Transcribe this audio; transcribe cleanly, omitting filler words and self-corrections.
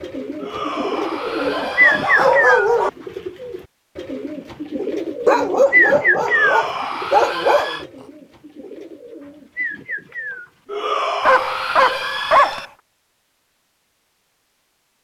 (no speech)